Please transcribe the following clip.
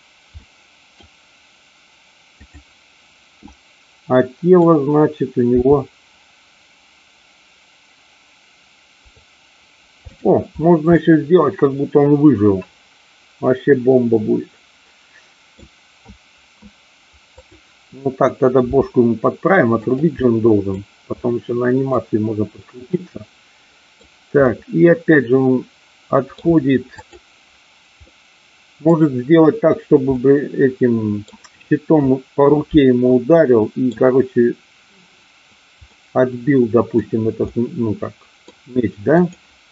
А тело, значит, у него... О, можно еще сделать, как будто он выжил. Вообще бомба будет. Ну так, тогда бошку ему подправим. Отрубить же он должен. Потом еще на анимации можно подкрутиться. Так, и опять же он отходит. Может сделать так, чтобы этим щитом по руке ему ударил. И, короче, отбил, допустим, этот, ну как, меч, да?